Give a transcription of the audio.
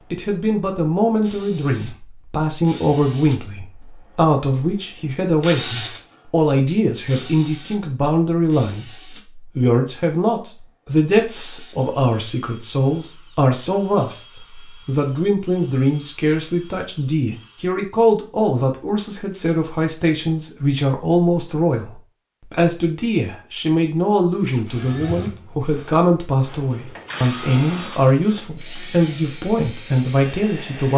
It had been but a momentary dream, passing over Gwynplaine, out of which he had awakened. All ideas have indistinct boundary lines. Words have not. The depths of our secret souls are so vast that Gwynplaine's dream scarcely touched Dea. He recalled all that Ursus had said of high stations which are almost royal. As to Dea, she made no allusion to the woman who had come and passed away. One's enemies are useful, and give point and vitality to